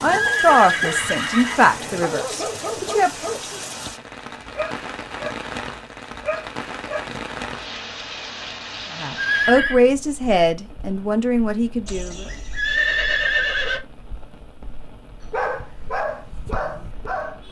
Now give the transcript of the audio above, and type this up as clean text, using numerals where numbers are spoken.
I'm far from a saint, in fact, the reverse. But you have... Oak raised his head and wondering what he could do.